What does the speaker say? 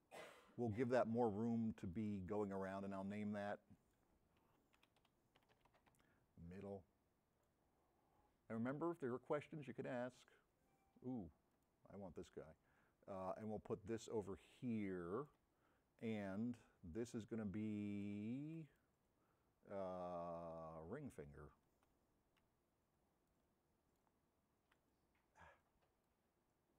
We'll give that more room to be going around, and I'll name that middle. And remember, if there are questions, you could ask, ooh, I want this guy. And we'll put this over here, and this is going to be ring finger.